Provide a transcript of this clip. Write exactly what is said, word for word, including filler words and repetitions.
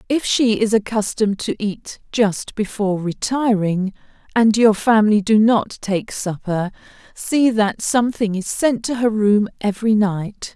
If she is accustomed to eat just before retiring, and your family do not take supper, see that something is sent to her room every night.